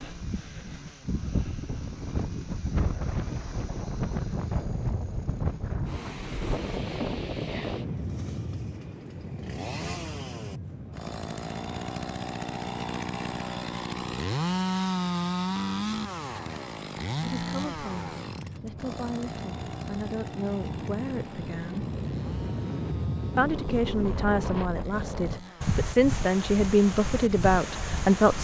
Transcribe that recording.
It has come apart, little by little, and I don't know where it began. Found it occasionally tiresome while it lasted, but since then she had been buffeted about, and felt